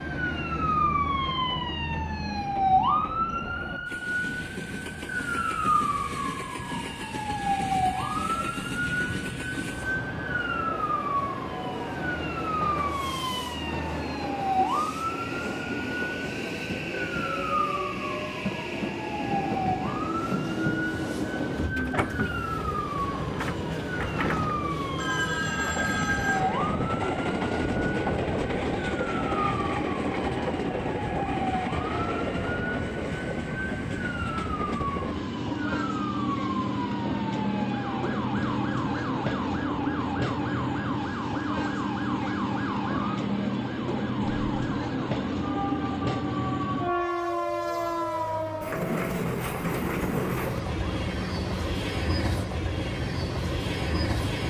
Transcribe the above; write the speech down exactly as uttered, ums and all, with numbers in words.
(no speech)